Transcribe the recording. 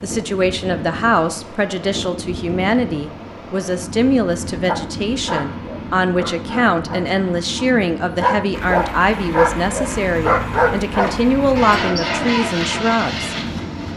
The situation of the house, prejudicial to humanity, was a stimulus to vegetation, on which account an endless shearing of the heavy armed ivy was necessary, and a continual lopping of trees and shrubs.